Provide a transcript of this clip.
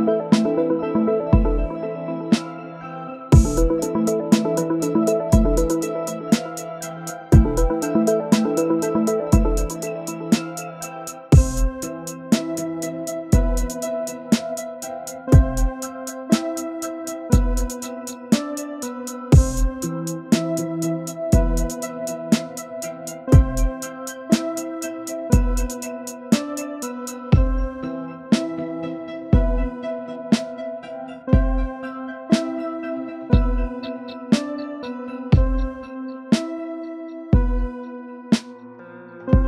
(no speech)